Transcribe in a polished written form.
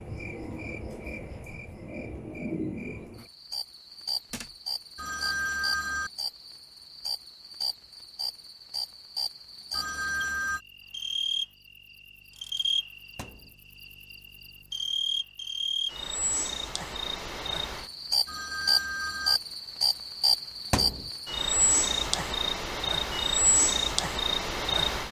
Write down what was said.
(no speech)